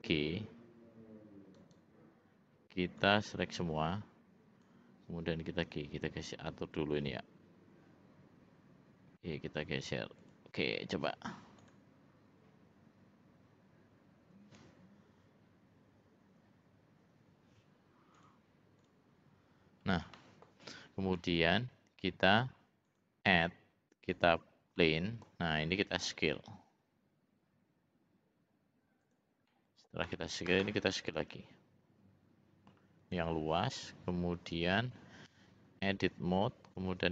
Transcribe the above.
Oke. Kita select semua. Kemudian kita kasih atur dulu ini ya. Oke, kita geser. Oke, coba. Nah, kemudian kita add, kita plane. Nah, ini kita scale. Setelah kita scale, ini kita scale lagi. Yang luas, kemudian edit mode, kemudian